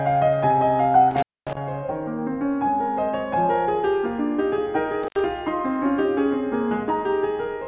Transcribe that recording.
(no speech)